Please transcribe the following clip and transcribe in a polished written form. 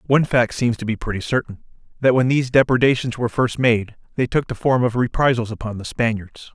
One fact seems to be pretty certain, that when these depredations were first made, they took the form of reprisals upon the Spaniards.